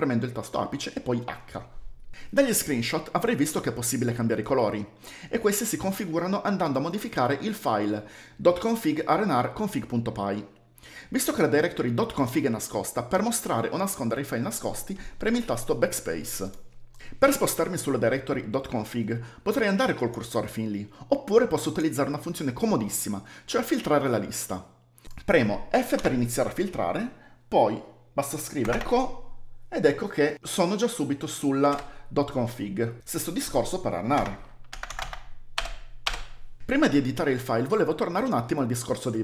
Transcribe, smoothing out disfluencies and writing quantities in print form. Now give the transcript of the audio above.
premendo il tasto apice e poi H. Dagli screenshot avrei visto che è possibile cambiare i colori, e questi si configurano andando a modificare il file .config arenar config.py. Visto che la directory .config è nascosta, per mostrare o nascondere i file nascosti premi il tasto backspace. Per spostarmi sulla directory .config potrei andare col cursore fin lì, oppure posso utilizzare una funzione comodissima, cioè filtrare la lista. Premo F per iniziare a filtrare, poi basta scrivere co ed ecco che sono già subito sulla .config. Stesso discorso per arenar. Prima di editare il file volevo tornare un attimo al discorso dei